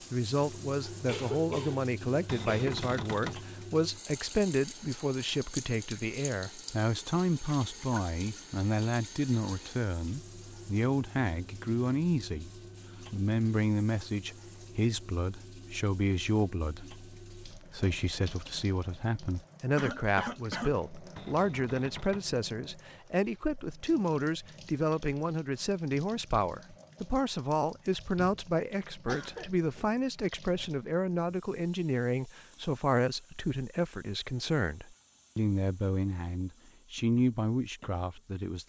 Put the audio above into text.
The result was that the whole of the money collected by his hard work was expended before the ship could take to the air. Now as time passed by and their lad did not return, the old hag grew uneasy, remembering the message, "His blood shall be as your blood." So she set off to see what had happened. Another craft was built, larger than its predecessors, and equipped with 2 motors developing 170 horsepower. The Parseval is pronounced by experts to be the finest expression of aeronautical engineering so far as Teuton effort is concerned. Holding their bow in hand, she knew by witchcraft that it was